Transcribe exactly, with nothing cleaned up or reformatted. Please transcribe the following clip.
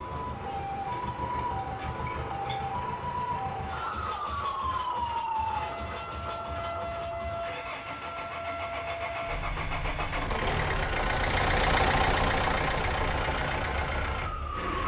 (no speech)